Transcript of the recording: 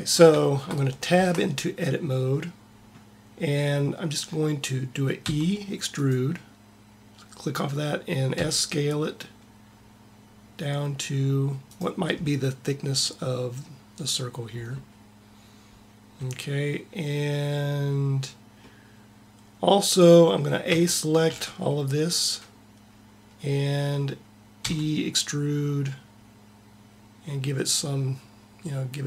So I'm going to tab into edit mode, and I'm just going to do an E extrude. Click off of that and S scale it down to what might be the thickness of the circle here. Okay, and also I'm going to A select all of this and E extrude and give it some, give